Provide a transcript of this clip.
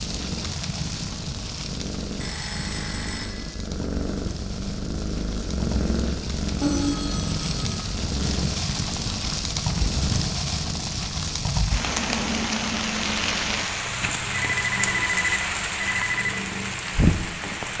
(no speech)